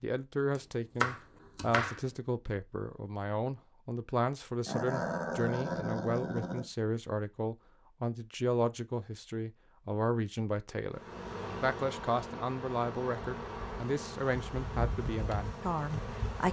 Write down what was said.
The editor has taken a statistical paper of my own on the plans for the southern journey in a well-written serious article on the geological history of our region by Taylor. Backlash caused an unreliable record, and this arrangement had to be abandoned.